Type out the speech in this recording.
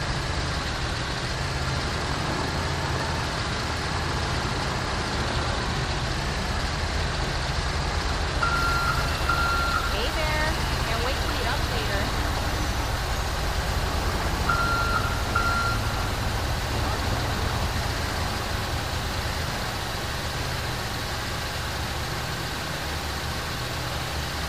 (no speech)